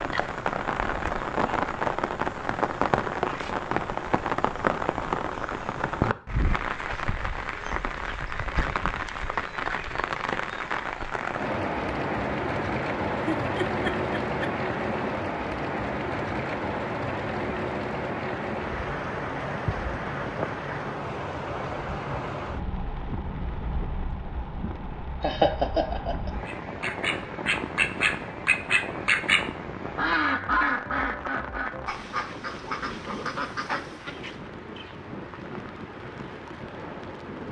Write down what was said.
(no speech)